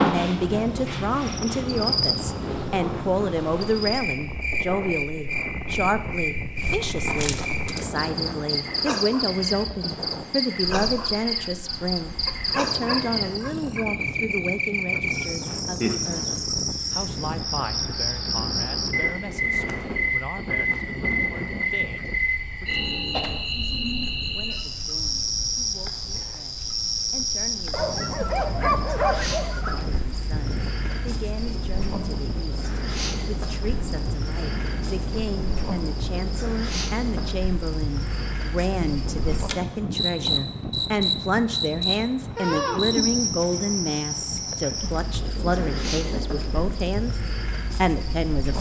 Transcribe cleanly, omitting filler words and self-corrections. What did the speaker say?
Men began to throng into the office and call at him over the railing, jovially, sharply, viciously, excitedly. His window was open, for the beloved janitress Spring had turned on a little warmth through the waking registers of the earth. How shall I find the Baron Conrad to bear a message, sir, when our Baron has been living for it in vain for 2 years? When it was dawn, he woke refreshed, and turning his eyes toward the face of the rising sun, began his journey to the east. With shrieks of delight, the king and the chancellor and the chamberlain ran to this second treasure and plunged their hands in the glittering golden mass. Still clutched the fluttering papers with both hands, and the pen was